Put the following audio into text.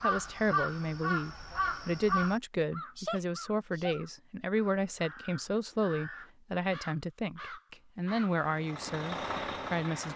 That was terrible, you may believe, but it did me much good because it was sore for days, and every word I said came so slowly that I had time to think. "And then where are you, sir?" cried Mrs.